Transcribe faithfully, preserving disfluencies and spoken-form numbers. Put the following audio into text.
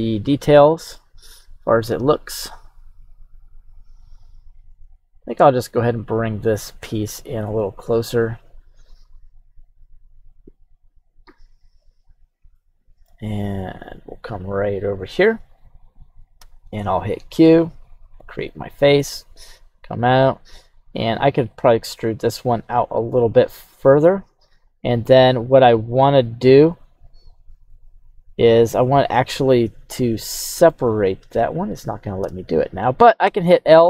the details as far as it looks. I think I'll just go ahead and bring this piece in a little closer. And we'll come right over here. And I'll hit Q, create my face, come out. And I could probably extrude this one out a little bit further. And then what I want to do is I want actually to separate that one. It's not going to let me do it now, but I can hit L